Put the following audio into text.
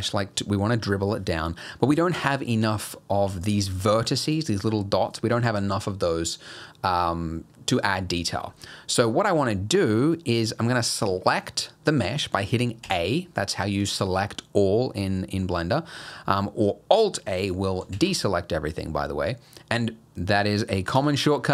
we want to dribble it down, but we don't have enough of these vertices, these little dots. We don't have enough of those to add detail. So what I want to do is I'm going to select the mesh by hitting A. That's how you select all in Blender. Or Alt-A will deselect everything, by the way. And that is a common shortcut